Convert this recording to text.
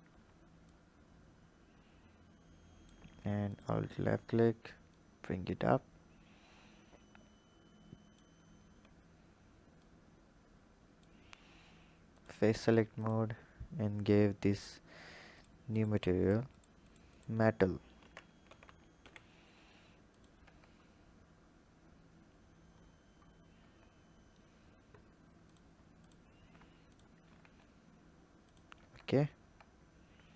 and Alt left click, bring it up. Face select mode and give this new material metal. Okay,